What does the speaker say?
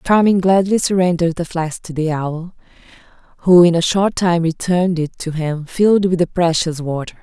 Charming gladly surrendered the flask to the owl, who in a short time returned it to him filled with the precious water.